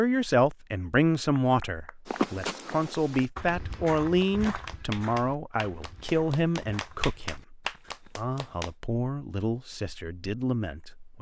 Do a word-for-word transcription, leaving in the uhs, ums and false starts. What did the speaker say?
yourself and bring some water. Let Consul be fat or lean, tomorrow I will kill him and cook him." Ah, how the poor little sister did lament